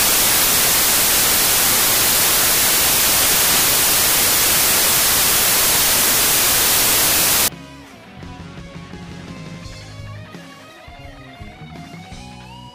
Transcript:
(no speech)